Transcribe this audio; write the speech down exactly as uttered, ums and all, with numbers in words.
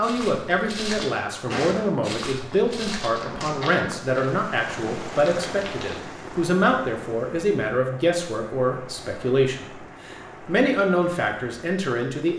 value of everything that lasts for more than a moment is built in part upon rents that are not actual but expectative, whose amount, therefore, is a matter of guesswork or speculation. Many unknown factors enter into the